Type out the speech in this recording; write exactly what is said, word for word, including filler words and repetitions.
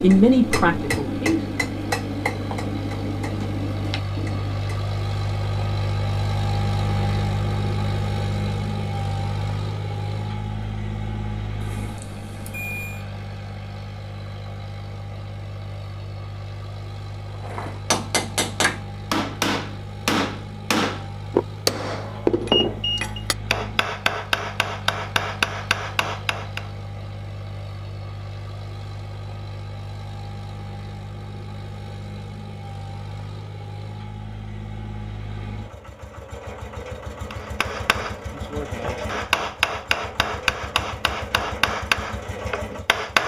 In many practical cases,